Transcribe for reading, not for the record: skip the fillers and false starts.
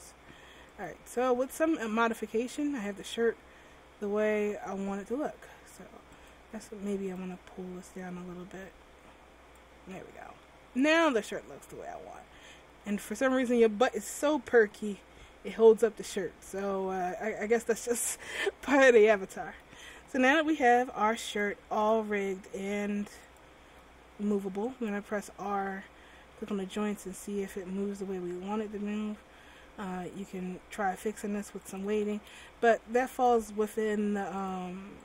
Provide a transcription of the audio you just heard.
Alright, so with some modification, I have the shirt the way I want it to look. So that's what maybe I'm going to pull this down a little bit. There we go. Now the shirt looks the way I want. And for some reason your butt is so perky, it holds up the shirt. So I guess that's just part of the avatar. So now that we have our shirt all rigged and movable, I'm going to press R, click on the joints and see if it moves the way we want it to move. You can try fixing this with some weighting, but that falls within the